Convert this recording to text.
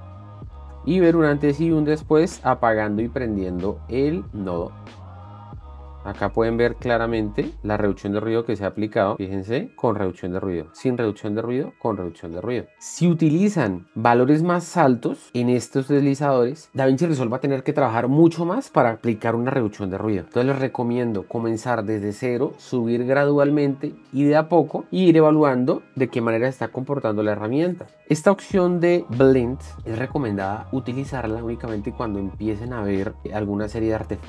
y ver un antes y un después apagando y prendiendo el nodo. Acá pueden ver claramente la reducción de ruido que se ha aplicado, fíjense, con reducción de ruido, sin reducción de ruido, con reducción de ruido. Si utilizan valores más altos en estos deslizadores, DaVinci Resolve va a tener que trabajar mucho más para aplicar una reducción de ruido. Entonces les recomiendo comenzar desde cero, subir gradualmente y de a poco y ir evaluando de qué manera se está comportando la herramienta. Esta opción de Blend es recomendada utilizarla únicamente cuando empiecen a ver alguna serie de artefactos